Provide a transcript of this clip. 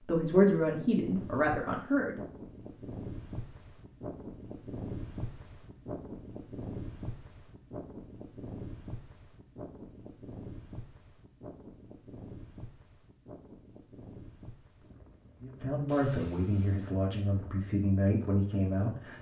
though his words were unheeded, or rather unheard. He found Martha waiting near his lodging on the preceding night when he came out,